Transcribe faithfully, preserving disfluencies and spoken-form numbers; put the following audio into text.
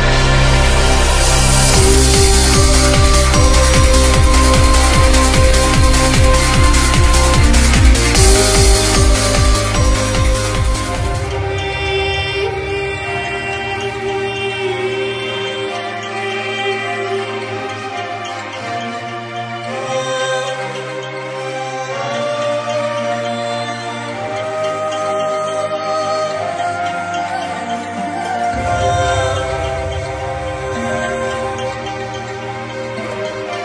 (no speech)